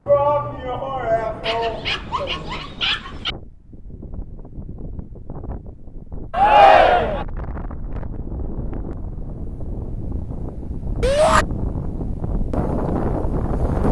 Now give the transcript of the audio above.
Fuck your asshole. Hey!